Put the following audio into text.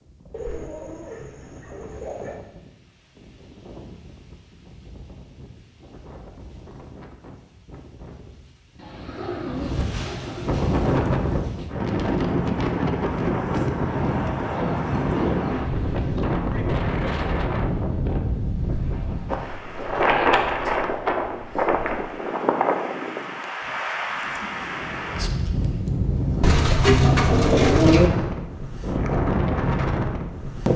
(no speech)